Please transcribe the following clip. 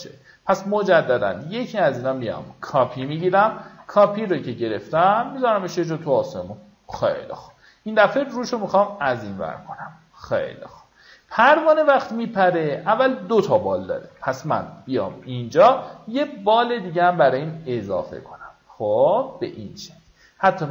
پس مجددا یکی از اینا میام کاپی میگیرم، کاپی رو که گرفتم میذارمش یه جا تو آسمون. خیلی خوب. این دفعه روشو میخوام از این ور کنم. خیلی خوب. پروانه وقت میپره اول 2 تا بال داره، پس من بیام اینجا یه بال دیگه هم برای این اضافه کنم. خب به این شکل. حتی